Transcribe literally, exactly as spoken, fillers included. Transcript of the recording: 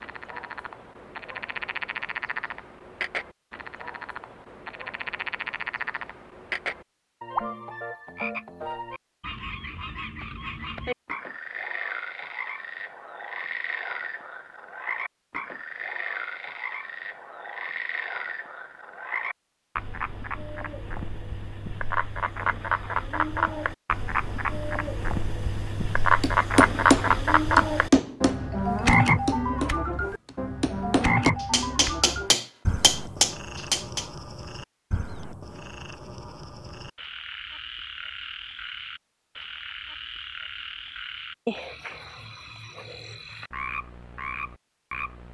(no speech)